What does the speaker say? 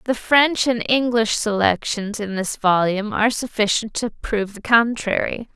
The French and English selections in this volume are sufficient to prove the contrary.